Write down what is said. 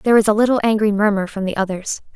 There is a little angry murmur from the others.